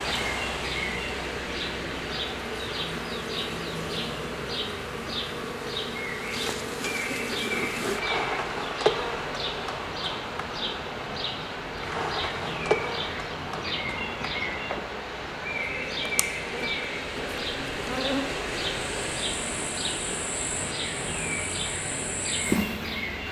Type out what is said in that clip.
(no speech)